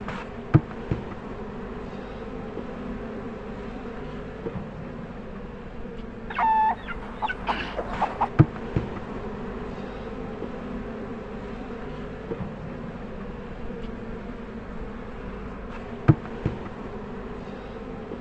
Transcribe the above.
(no speech)